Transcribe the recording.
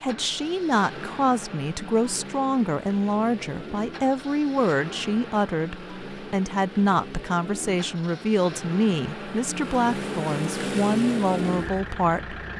Had she not caused me to grow stronger and larger by every word she uttered? And had not the conversation revealed to me Mr. Blackthorn's one vulnerable part,